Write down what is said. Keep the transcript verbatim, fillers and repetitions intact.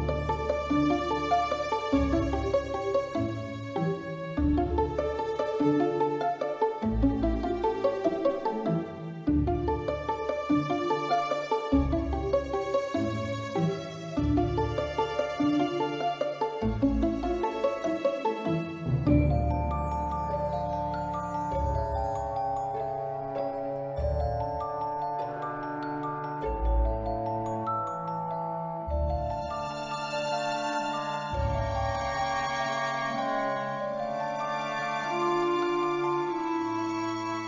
(no speech)